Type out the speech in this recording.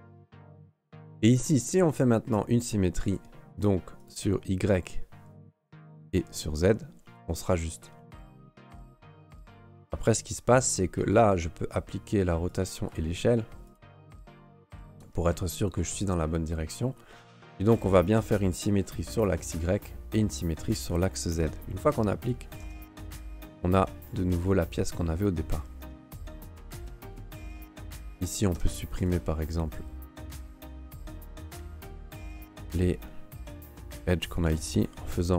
Et ici, si on fait maintenant une symétrie, donc sur Y et sur Z, on sera juste. Après, ce qui se passe, c'est que là, je peux appliquer la rotation et l'échelle pour être sûr que je suis dans la bonne direction. Et donc, on va bien faire une symétrie sur l'axe Y et une symétrie sur l'axe Z. Une fois qu'on applique, on a de nouveau la pièce qu'on avait au départ. Ici, on peut supprimer par exemple les edges qu'on a ici en faisant